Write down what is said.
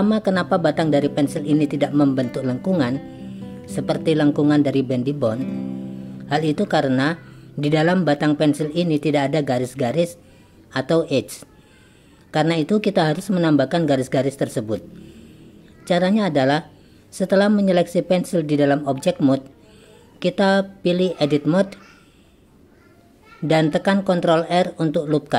Kenapa batang dari pensil ini tidak membentuk lengkungan seperti lengkungan dari bendy bond? Hal itu karena di dalam batang pensil ini tidak ada garis-garis atau edge. Karena itu kita harus menambahkan garis-garis tersebut. Caranya adalah setelah menyeleksi pensil di dalam object mode, kita pilih edit mode dan tekan Ctrl R untuk loopkan.